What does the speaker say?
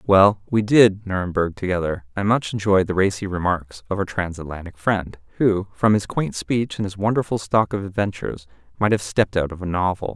Well, we did Nuremberg together. I much enjoyed the racy remarks of our transatlantic friend, who, from his quaint speech and his wonderful stock of adventures, might have stepped out of a novel.